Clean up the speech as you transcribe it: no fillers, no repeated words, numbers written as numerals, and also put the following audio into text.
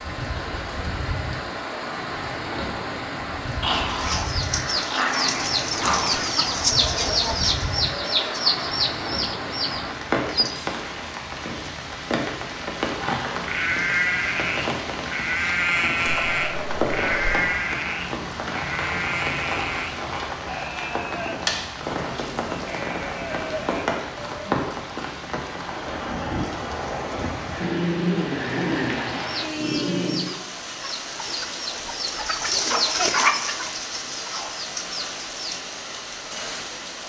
(no speech)